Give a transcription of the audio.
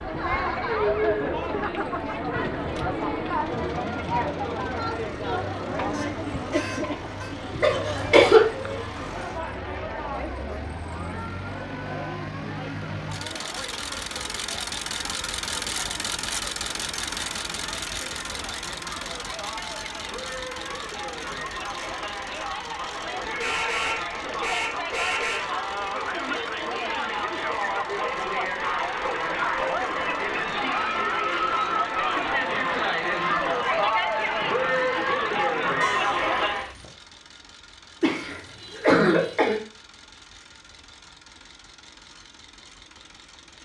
(no speech)